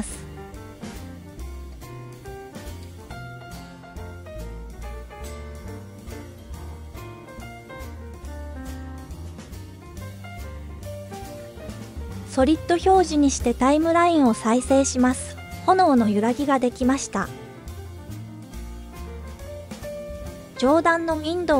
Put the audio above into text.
す。ソリッド表示にしてタイムラインを再生します。炎の揺らぎができました。上段のウィンドウ